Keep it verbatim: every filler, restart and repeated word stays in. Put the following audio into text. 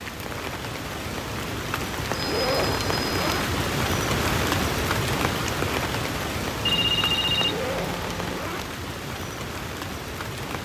(no speech)